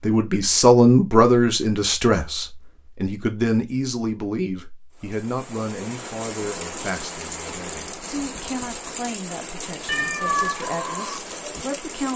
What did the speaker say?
They would be sullen brothers in distress, and he could then easily believe he had not run any farther or faster than they. He cannot claim that protection, said Sister Agnes. Let the count